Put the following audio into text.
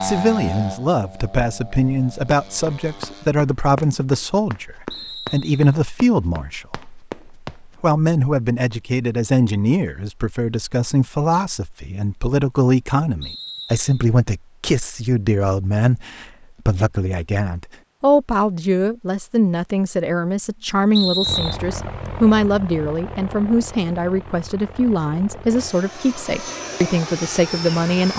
Civilians love to pass opinions about subjects that are the province of the soldier, and even of the field marshal, while men who have been educated as engineers prefer discussing philosophy and political economy. I simply want to kiss you, dear old man, but luckily I can't. Oh, pardieu, less than nothing, said Aramis, a charming little seamstress, whom I love dearly, and from whose hand I requested a few lines as a sort of keepsake. Everything for the sake of the money, and